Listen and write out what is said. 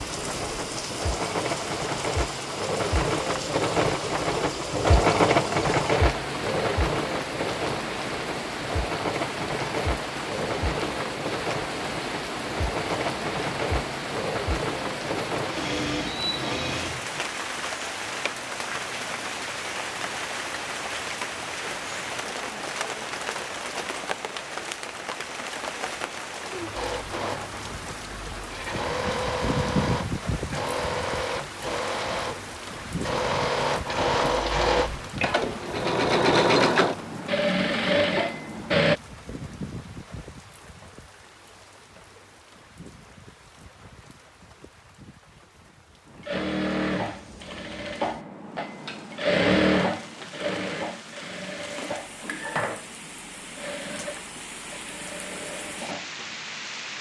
(no speech)